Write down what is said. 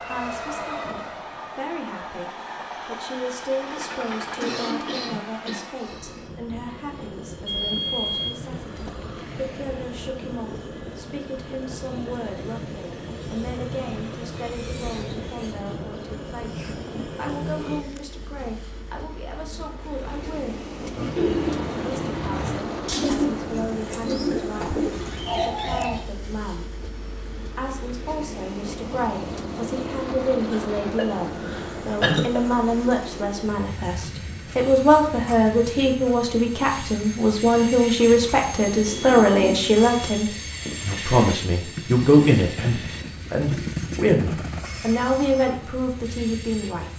Alice was happy, very happy, but she was still disposed to regard her lover as fate and her happiness as an enforced necessity. Clotilde shook him off, speaking to him some word roughly, and then again to steady the rowers upon their appointed place. "I will go home, Mr. Gray. I will be ever so good, I will." Mr. Palliser, as he slowly handed his rifle, was a triumphant man, as was also Mr. Gray, as he handed in his lady love, though in a manner much less manifest. It was well for her that he who was to be captain was one whom she respected as thoroughly as she loved him. "Now promise me you'll go in it and win." And now the event proved that he had been right.